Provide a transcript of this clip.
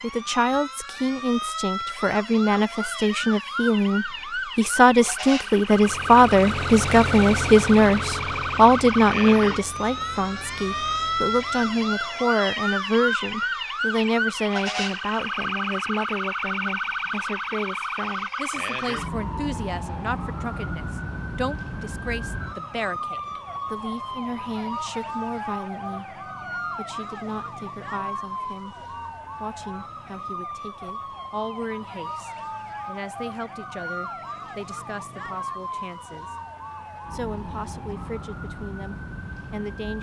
With a child's keen instinct for every manifestation of feeling, he saw distinctly that his father, his governess, his nurse, all did not merely dislike Vronsky, but looked on him with horror and aversion, though they never said anything about him, while his mother looked on him as her greatest friend. This is the place for enthusiasm, not for drunkenness. Don't disgrace the barricade. The leaf in her hand shook more violently, but she did not take her eyes off him, watching how he would take it. All were in haste, and as they helped each other, they discussed the possible chances. So impossibly frigid between them, and the danger